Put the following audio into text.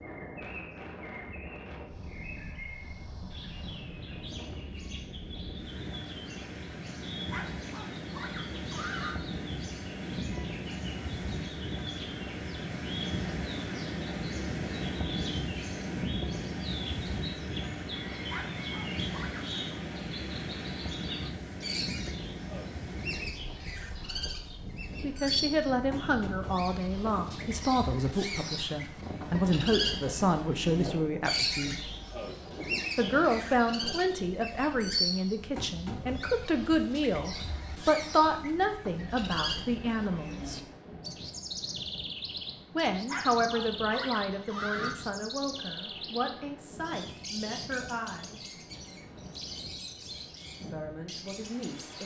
Because she had let him hunger all day long. His father was a book publisher and was in hopes that the son would show literary aptitude. The girl found plenty of everything in the kitchen and cooked a good meal, but thought nothing about the animals. When, however, the bright light of the morning sun awoke her, what a sight met her eyes! Environment was his niece,